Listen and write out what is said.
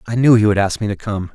I knew he would ask me to come.